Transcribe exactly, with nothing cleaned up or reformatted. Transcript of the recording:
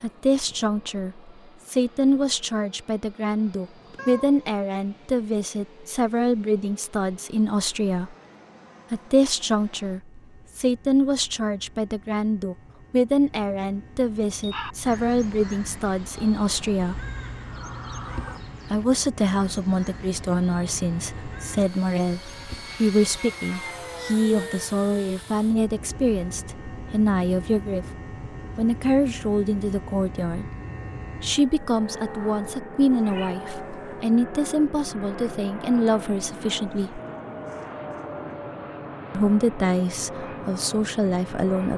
At this juncture, Satan was charged by the Grand Duke with an errand to visit several breeding studs in Austria. At this juncture, Satan was charged by the Grand Duke with an errand to visit several breeding studs in Austria. "I was at the house of Monte Cristo on Arsins," said Morel. "We were speaking, he of the sorrow your family had experienced, and I of your grief, when a carriage rolled into the courtyard. She becomes at once a queen and a wife, and it is impossible to thank and love her sufficiently." Whom the ties of social life alone